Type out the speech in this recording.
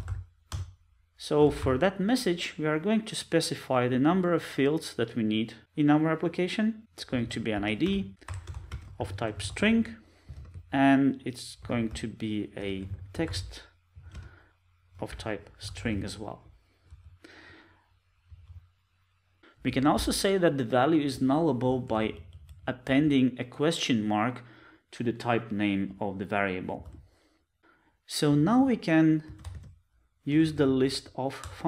So for that message, we are going to specify the number of fields that we need in our application. It's going to be an ID of type string, and it's going to be a text of type string as well. We can also say that the value is nullable by appending a question mark to the type name of the variable. So now we can use the list of